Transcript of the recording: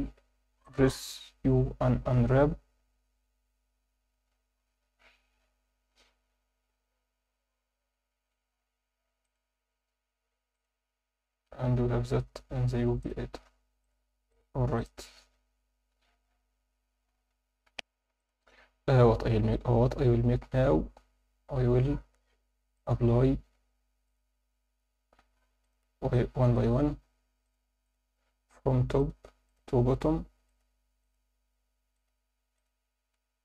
press Q and unwrap. And we have that in the UV editor. Alright. What I will make now, I will apply one by one from top to bottom.